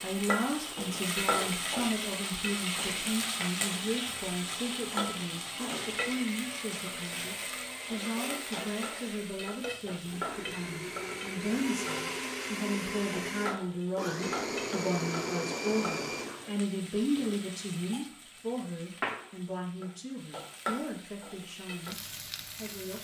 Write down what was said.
Ein Glas und Zigarren damit orientieren zu kämpfen und willful secret evidence which the queen anticipated, resolved to grant to her beloved servant the crown, and doing so, she had implored the Cardinal de Rome, the one that was for her, and it had been delivered to him, for her, and by him to her. More effective shine had